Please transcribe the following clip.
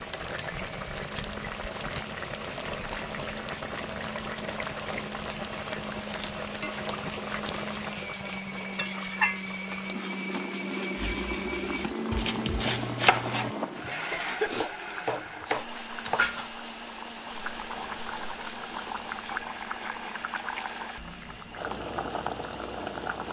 (no speech)